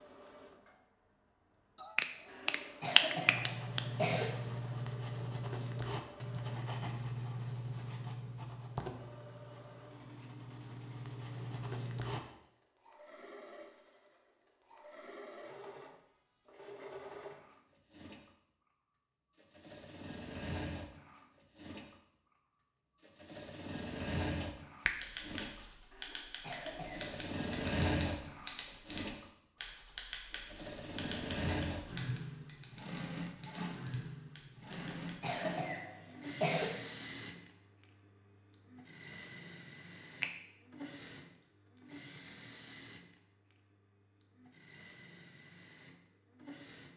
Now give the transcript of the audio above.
(no speech)